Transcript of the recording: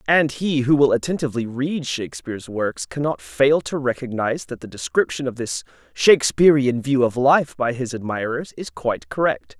And he who will attentively read Shakespeare's works cannot fail to recognize that the description of this Shakespearean view of life by his admirers is quite correct.